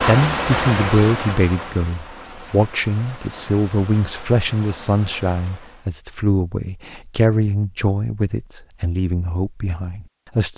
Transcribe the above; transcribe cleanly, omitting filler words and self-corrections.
Then kissing the bird he bade it go, watching its silver wings flash in the sunshine as it flew away, carrying joy with it and leaving hope behind. As